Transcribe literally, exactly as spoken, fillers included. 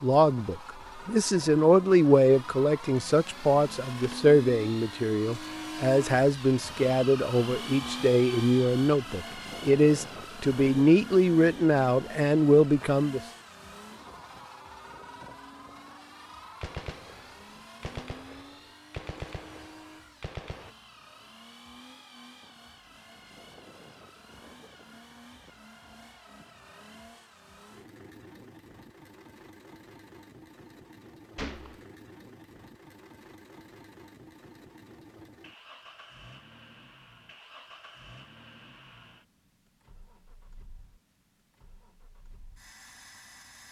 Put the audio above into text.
Logbook. This is an orderly way of collecting such parts of the surveying material as has been scattered over each day in your notebook. It is to be neatly written out and will become the